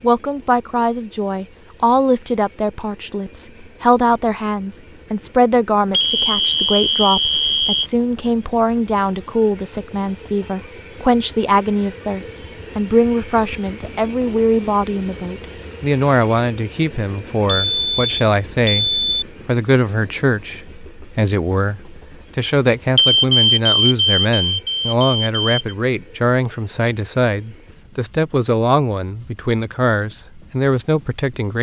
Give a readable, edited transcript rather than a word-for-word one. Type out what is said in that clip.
welcomed by cries of joy, all lifted up their parched lips, held out their hands, and spread their garments to catch the great drops that soon came pouring down to cool the sick man's fever, quench the agony of thirst, and bring refreshment to every weary body in the boat. Leonora wanted to keep him for, what shall I say, for the good of her church, as it were, to show that Catholic women do not lose their men. Along at a rapid rate, jarring from side to side, the step was a long one between the cars, and there was no protecting